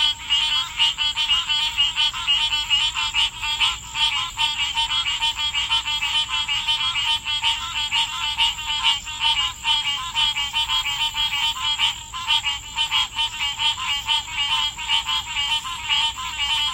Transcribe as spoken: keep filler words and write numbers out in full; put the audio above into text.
(no speech)